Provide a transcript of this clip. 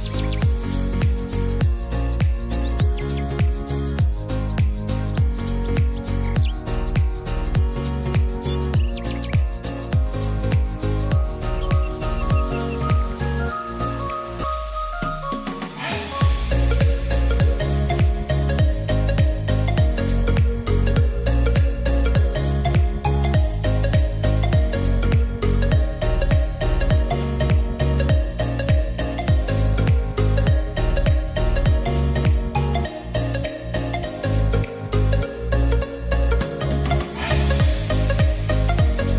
(no speech)